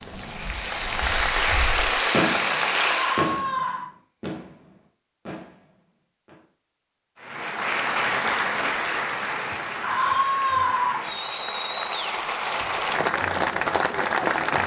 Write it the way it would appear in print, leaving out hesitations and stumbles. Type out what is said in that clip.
(no speech)